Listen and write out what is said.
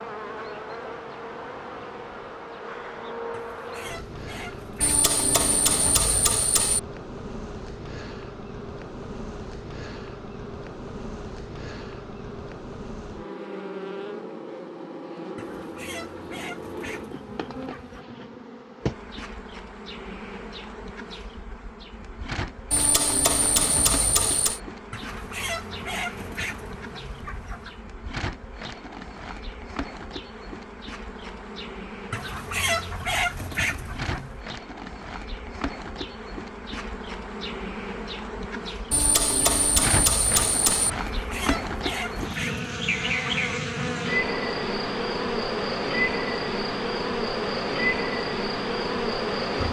(no speech)